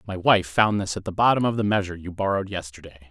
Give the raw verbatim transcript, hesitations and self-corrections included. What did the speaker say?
My wife found this at the bottom of the measure you borrowed yesterday.